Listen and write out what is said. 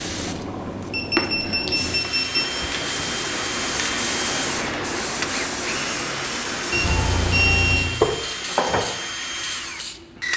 (no speech)